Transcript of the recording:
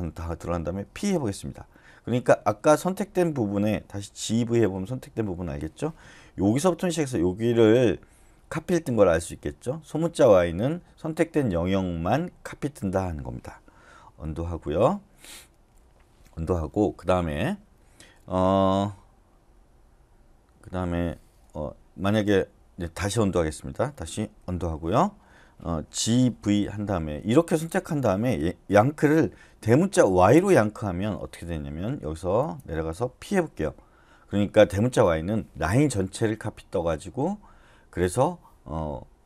다 들어간 다음에 P 해보겠습니다. 그러니까 아까 선택된 부분에 다시 GV 해보면 선택된 부분 알겠죠? 여기서부터 시작해서 여기를 카피를 뜬 걸 알 수 있겠죠? 소문자 Y는 선택된 영역만 카피 뜬다 하는 겁니다. 언도 하고요. 언도 하고 그 다음에 만약에 다시 언도 하겠습니다. 다시 언도 하고요. GV 한 다음에 이렇게 선택한 다음에 양크를 대문자 Y로 양크하면 어떻게 되냐면 여기서 내려가서 P 해볼게요. 그러니까 대문자 Y는 라인 전체를 카피 떠가지고 그래서